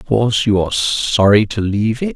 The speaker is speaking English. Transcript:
Was you are sorry to leave it?